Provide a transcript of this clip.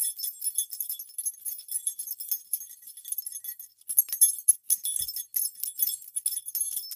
(no speech)